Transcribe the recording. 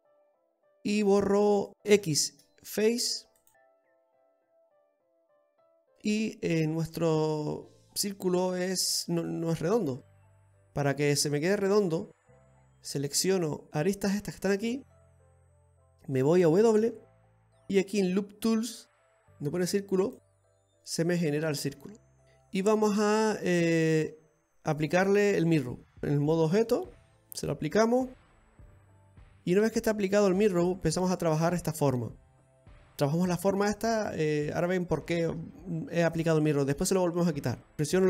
y borro X face y nuestro círculo no es redondo. Para que se me quede redondo, selecciono aristas estas que están aquí, me voy a W y aquí en Loop Tools, donde pone círculo, se me genera el círculo. Y vamos a aplicarle el mirror. En el modo objeto, se lo aplicamos. Y una vez que está aplicado el mirror, empezamos a trabajar esta forma. Trabajamos la forma esta, ahora ven por qué he aplicado el mirror. Después se lo volvemos a quitar. Presiono